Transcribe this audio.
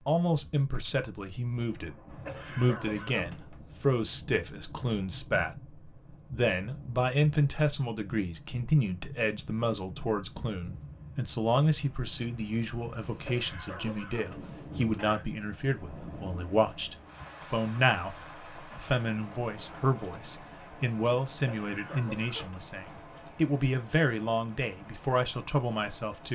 Almost imperceptibly he moved it again, froze stiff as Clune spat. Then, by infinitesimal degrees, continued to edge the muzzle towards Clune, and so long as he pursued the usual avocations of Jimmie Dale, he would not be interfered with, only watched. "Phone now," a feminine voice, her voice, in well-simulated indignation was saying. "It will be a very long day before I shall trouble myself to